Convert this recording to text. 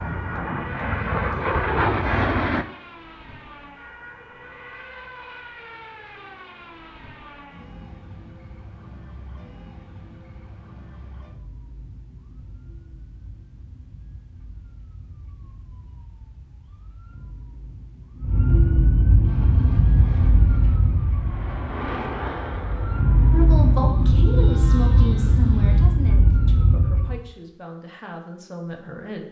Volcano smoking somewhere, doesn't it? But her pipe she was bound to have, and so met her end.